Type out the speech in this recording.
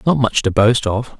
Not much to boast of.